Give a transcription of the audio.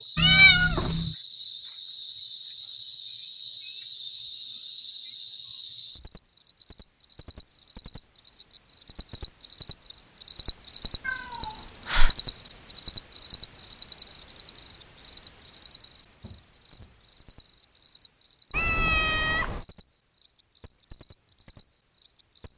(no speech)